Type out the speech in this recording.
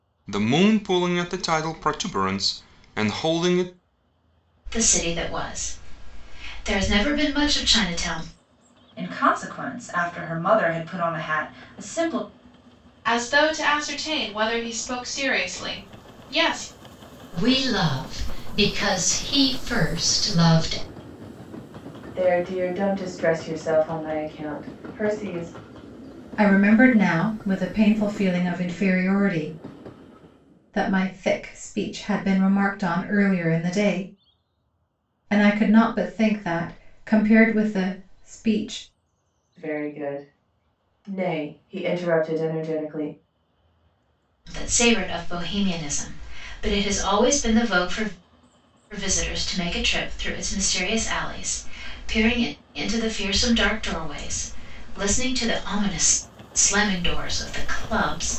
The moon pulling at the tidal protuberance and holding it. The city that was. There has never been much of Chinatown. In consequence, after her mother had put on a hat, a simple... As though to ascertain whether he spoke seriously. Yes. We love because he first loved. There, dear, don't distress yourself on my account. Percy is... I remembered now, with a painful feeling of inferiority, that my thick speech had been remarked on earlier in the day, and I could not but think that, compared with the speech... Very good. Nay, he interrupted energetically. That savored of bohemianism, but it has always been the vogue for visitors to make a trip through its mysterious alleys, peering into the fearsome dark doorways, listening to the ominous slamming doors of the clubs,